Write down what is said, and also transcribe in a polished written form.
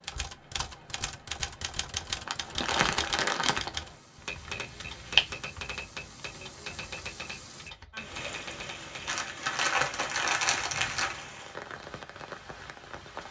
(no speech)